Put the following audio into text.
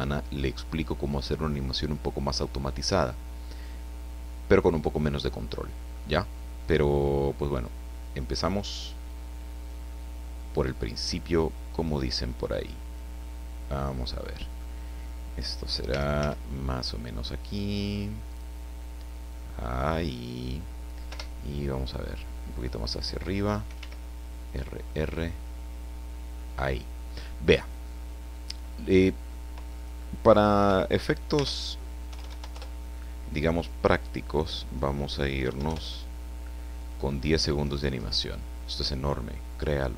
le explico cómo hacer una animación un poco más automatizada, pero con un poco menos de control, ¿ya? Pero pues bueno, empezamos por el principio, como dicen por ahí. Vamos a ver, esto será más o menos aquí, ahí, y vamos a ver un poquito más hacia arriba, RR, ahí. Vea, para efectos, digamos, prácticos, vamos a irnos con 10 segundos de animación. Esto es enorme, créalo.